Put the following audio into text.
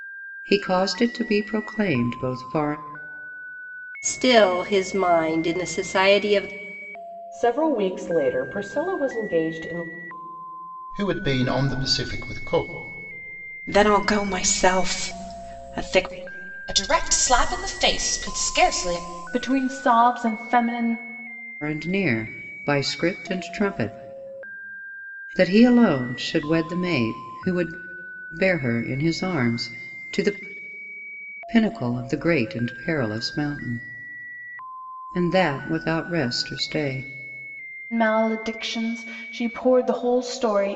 He caused it to be proclaimed both far. Still his mind in the society of... Several weeks later, Priscilla was engaged in... who had been on the Pacific with Cook. Then I'll go myself. A direct slap in the face could scarcely... Between sobs and feminine... and near, by script and trumpet, that he alone should wed the maid who would bear her in his arms to the pinnacle of the great and perilous mountain, and that without rest or stay. Maledictions, she poured the whole story